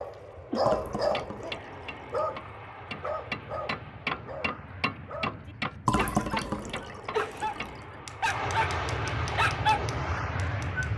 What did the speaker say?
(no speech)